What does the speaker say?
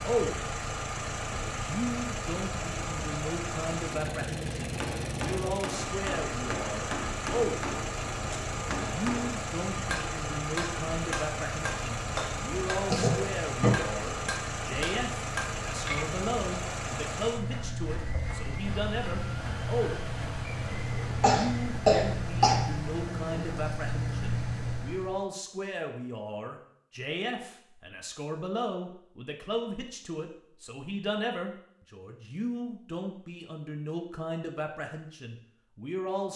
Oh! You don't need no kind of apprehension. You're all square, you are. Oh! You don't need no kind of apprehension. You're all square, you are. JF, just go below. The code bitch to it, so he done ever. Oh! You don't need no kind of apprehension. We're all square, we are. JF, and a score below, with a clove hitch to it, so he done ever. George, you don't be under no kind of apprehension. We're all